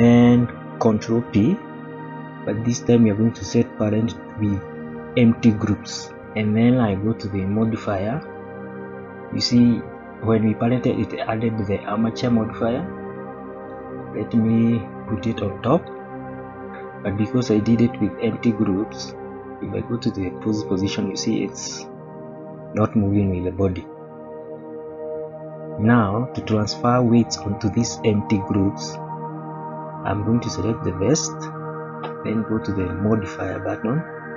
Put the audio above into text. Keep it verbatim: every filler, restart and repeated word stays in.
and Control P, but this time you're going to set parent to be empty groups, and then I go to the modifier. You see, when we parented it added the armature modifier. Let me put it on top, but because I did it with empty groups, if I go to the pose position, you see it's not moving with the body. Now to transfer weights onto these empty groups, I'm going to select the vest, then go to the modifier button,